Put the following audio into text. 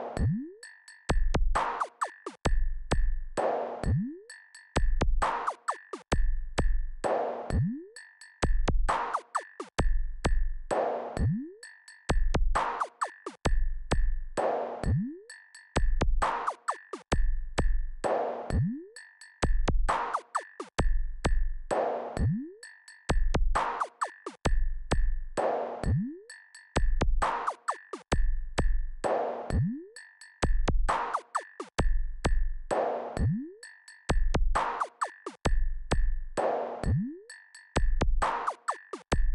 (no speech)